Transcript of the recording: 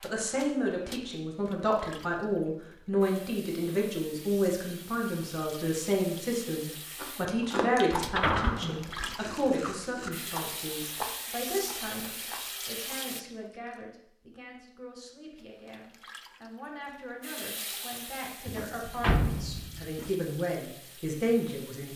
But the same mode of teaching was not adopted by all, nor indeed did individuals always confine themselves to the same system, but each varied his plan of teaching according to circumstances. By this time, the parents who had gathered began to grow sleepy again, and one after another went back to their apartments. Having given way, his danger was